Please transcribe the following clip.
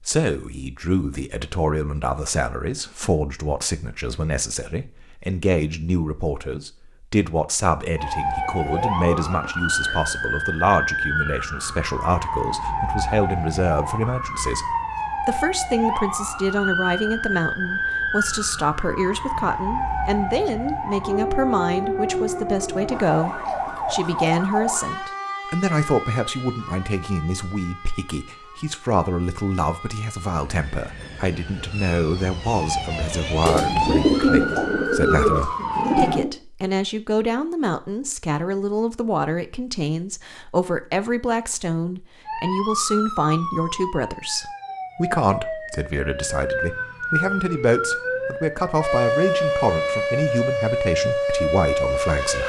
So he drew the editorial and other salaries, forged what signatures were necessary, engaged new reporters, did what sub-editing he could, and made as much use as possible of the large accumulation of special articles that was held in reserve for emergencies. The first thing the princess did on arriving at the mountain was to stop her ears with cotton, and then, making up her mind which was the best way to go, she began her ascent. And then I thought perhaps you wouldn't mind taking in this wee piggy. He's rather a little love, but he has a vile temper. I didn't know there was a reservoir in Brinkley, said Latimer. Pick it, and as you go down the mountain, scatter a little of the water it contains over every black stone, and you will soon find your 2 brothers. We can't, said Vera decidedly. We haven't any boats, and we're cut off by a raging torrent from any human habitation. Pretty white on the flanks and